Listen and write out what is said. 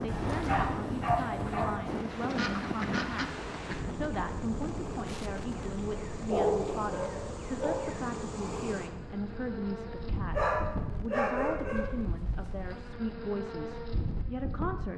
They stand out on each side of the line as well as in common tasks, so that from point to point they are equal in wit, the animal's father, possess the faculty of hearing, and have heard the music of cats, would desire the continuance of their sweet voices. Yet a concert